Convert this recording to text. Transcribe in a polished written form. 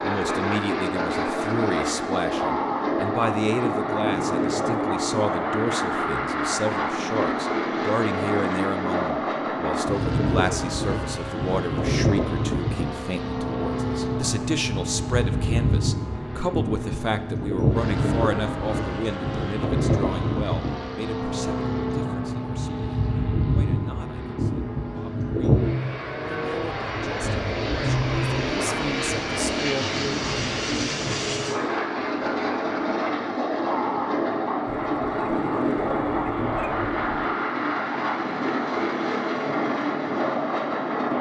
Almost immediately there was a furious splashing, and by the aid of the glass I distinctly saw the dorsal fins of several sharks darting here and there among them, whilst over the glassy surface of the water a shriek or two came faintly towards us. This additional spread of canvas, coupled with the fact that we were running far enough off the wind to permit of its drawing well, made a perceptible difference in our speed. Quite a knot, I can see. Bob agreed.